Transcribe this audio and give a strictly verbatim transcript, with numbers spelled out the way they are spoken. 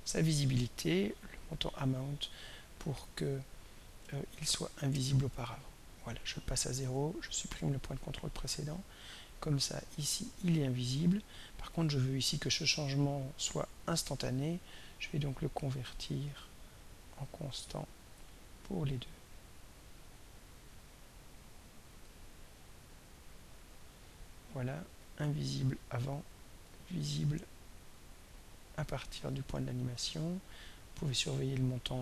sa visibilité, le montant amount, pour qu'il euh, soit invisible auparavant. Voilà, je le passe à zéro, je supprime le point de contrôle précédent. Comme ça, ici, il est invisible. Par contre, je veux ici que ce changement soit instantané. Je vais donc le convertir en constant pour les deux. Voilà, invisible avant, visible à partir du point d'animation. Vous pouvez surveiller le montant